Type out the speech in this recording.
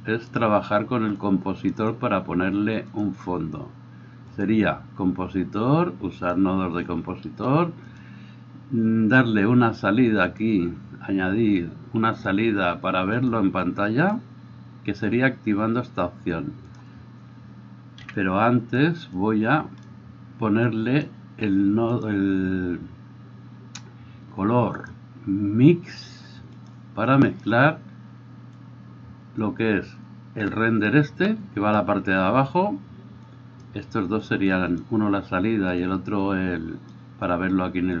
es trabajar con el compositor para ponerle un fondo. Sería compositor, usar nodos de compositor, darle una salida aquí, añadir una salida para verlo en pantalla, que sería activando esta opción. Pero antes voy a ponerle el color mix para mezclar lo que es el render este, que va a la parte de abajo. Estos dos serían uno la salida y el otro el para verlo aquí en